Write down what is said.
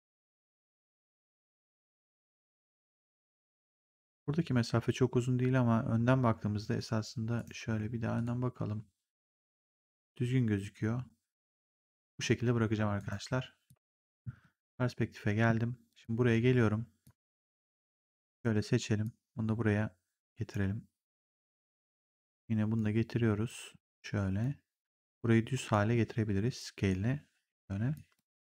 Buradaki mesafe çok uzun değil ama önden baktığımızda esasında şöyle bir daha önden bakalım. Düzgün gözüküyor. Bu şekilde bırakacağım arkadaşlar. Perspektife geldim. Şimdi buraya geliyorum. Şöyle seçelim. Bunu da buraya getirelim. Yine bunu da getiriyoruz. Şöyle. Burayı düz hale getirebiliriz. Scale ile. Şöyle.